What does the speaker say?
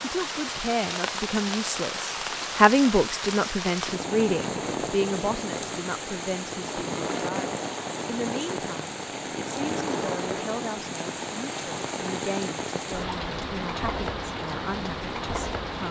He took good care not to become useless. Having books did not prevent his reading. Being a botanist did not prevent his being a gardener. In the meantime, it seems as though we held ourselves neutral in the game which is going on between our happiness and our unhappiness.